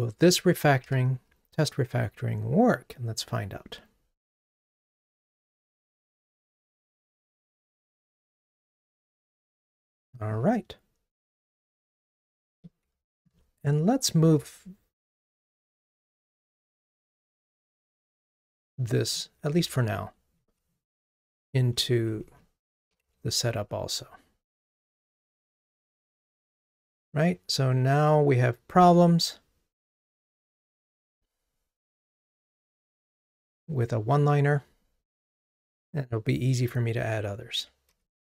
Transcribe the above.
Will this refactoring, test refactoring work? And let's find out. All right. And let's move this, at least for now, into the setup also. Right? So now we have problems with a one-liner, and it'll be easy for me to add others.